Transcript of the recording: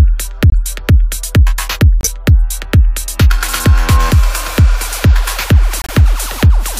(no speech)